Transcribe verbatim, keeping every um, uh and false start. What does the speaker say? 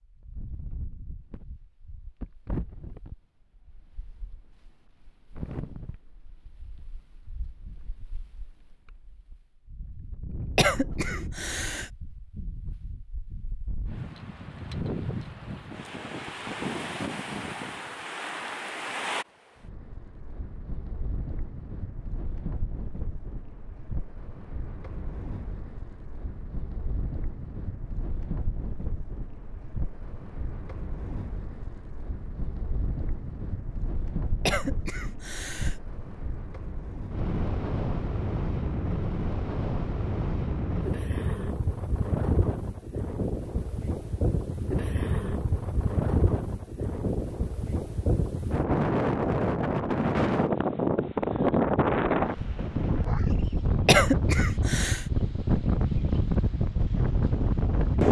(no speech)